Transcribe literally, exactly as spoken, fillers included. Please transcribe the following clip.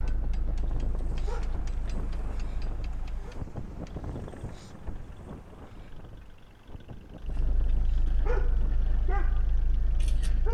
(no speech)